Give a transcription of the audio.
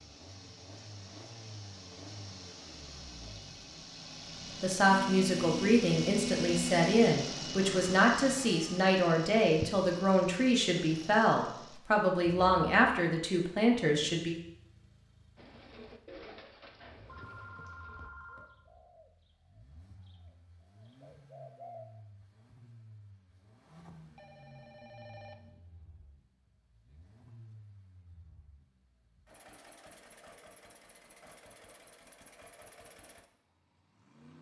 The soft musical breathing instantly set in, which was not to cease night or day till the grown tree should be felled, probably long after the two planters should be.